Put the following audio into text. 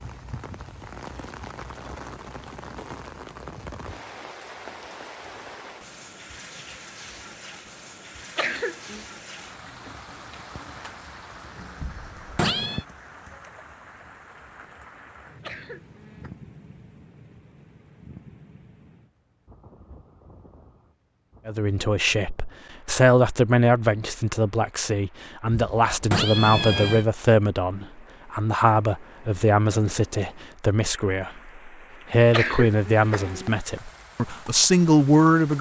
Into a ship, sailed after many adventures into the Black Sea, and at last into the mouth of the river Thermodon, and the harbour of the Amazon city, Themyscira. Here the queen of the Amazons met him. A single word of